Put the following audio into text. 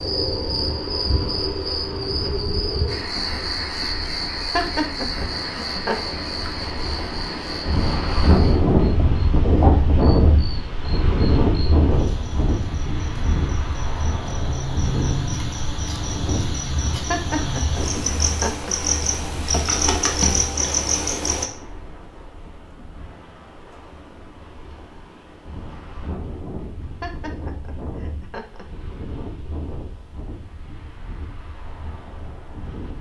(no speech)